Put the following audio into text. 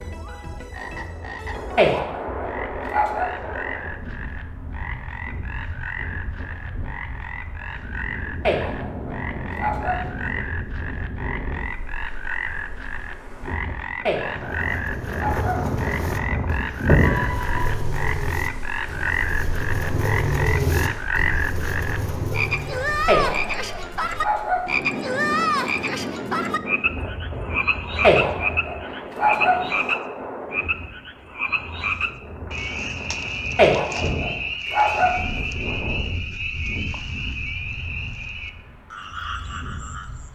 (no speech)